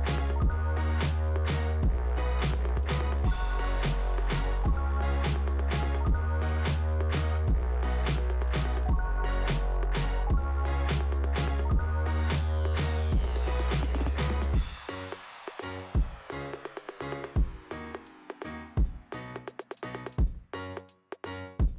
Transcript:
(no speech)